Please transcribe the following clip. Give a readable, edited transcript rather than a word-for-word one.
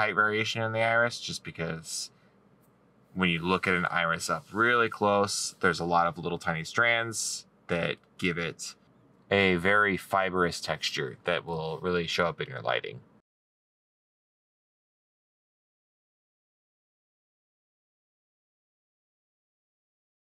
height variation in the iris, just because when you look at an iris up really close, there's a lot of little tiny strands that give it a very fibrous texture that will really show up in your lighting.